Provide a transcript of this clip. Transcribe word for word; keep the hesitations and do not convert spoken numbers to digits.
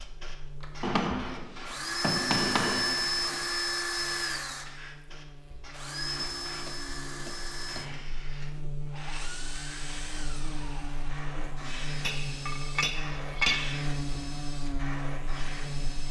(no speech)